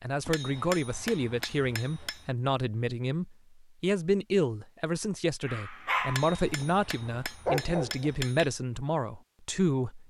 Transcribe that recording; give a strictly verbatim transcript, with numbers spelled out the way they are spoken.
And as for Grigory Vasilyevich hearing him and not admitting him, he has been ill ever since yesterday, and Marfa Ignatyevna intends to give him medicine tomorrow. Two,